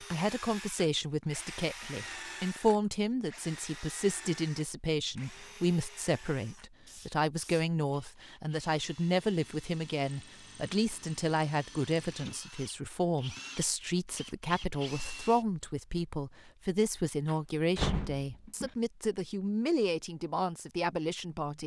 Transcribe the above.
I had a conversation with Mr. Keckley, informed him that since he persisted in dissipation, we must separate, that I was going north, and that I should never live with him again, at least until I had good evidence of his reform. The streets of the capital were thronged with people, for this was Inauguration Day. Submit to the humiliating demands of the Abolition Party.